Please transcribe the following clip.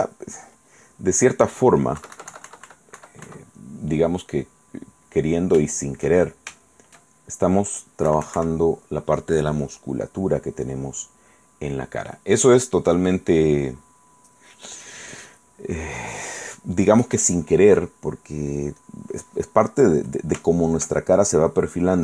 de cierta forma, digamos que queriendo y sin querer, estamos trabajando la parte de la musculatura que tenemos en la cara. Eso es totalmente, digamos que sin querer, porque es parte de cómo nuestra cara se va perfilando.